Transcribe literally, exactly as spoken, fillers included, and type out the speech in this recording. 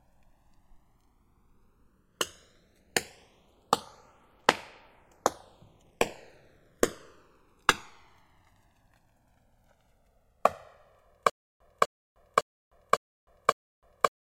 (no speech)